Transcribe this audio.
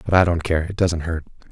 But I don't care. It doesn't hurt.